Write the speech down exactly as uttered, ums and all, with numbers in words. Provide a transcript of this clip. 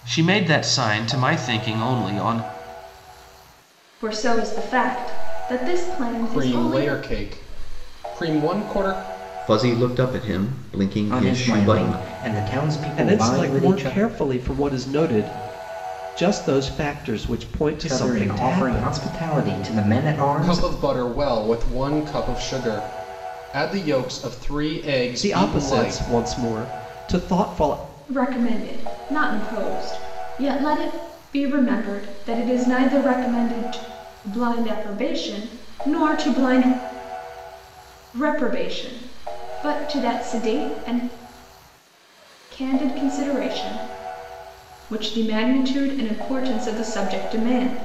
She made that sign to my thinking only on... For so is the fact that this plan is only... Cream layer cake. Cream one quarter... Fuzzy looked up at him, blinking his shoe button. And the townspeople and it's like more carefully for what is noted. Just those factors which point to something to offering happen. Hospitality to the men at arms. Cup of butter well with one cup of sugar. Add the yolks of three eggs. The opposites, light. Once more, to thoughtful... Recommended, not imposed. Yet let it be remembered that it is neither recommended to blind approbation, nor to blind reprobation, but to that sedate and candid consideration which the magnitude and importance of the subject demand.